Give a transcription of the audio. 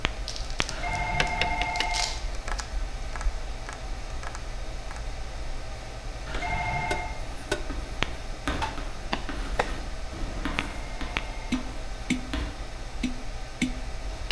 (no speech)